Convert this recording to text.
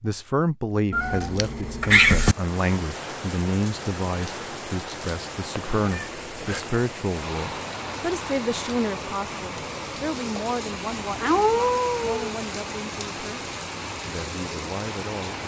This firm belief has left its imprint on language and the names devised to express the supernal, the spiritual world. Let us save this sooner if possible. There will be more than one Watson, more than one Dublin to occur. That he's alive at all